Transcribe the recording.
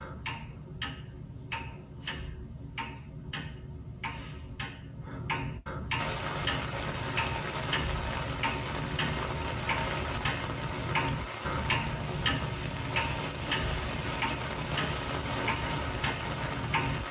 (no speech)